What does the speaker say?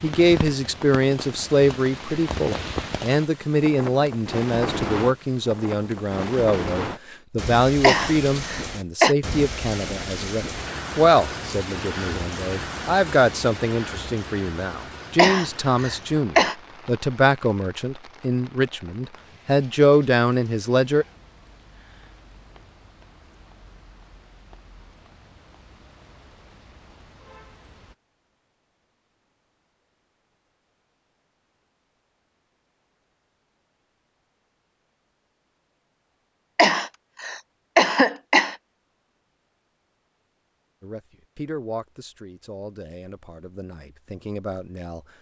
He gave his experience of slavery pretty fully, and the committee enlightened him as to the workings of the Underground Railroad, the value of freedom, and the safety of Canada as a refuge. "Well," said McGivney one day, "I've got something interesting for you now." James Thomas, Jr., the tobacco merchant in Richmond, had Joe down in his ledger. Refuge. Peter walked the streets all day and a part of the night, thinking about Nell